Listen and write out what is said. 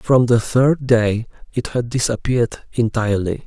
From the third day, it had disappeared entirely.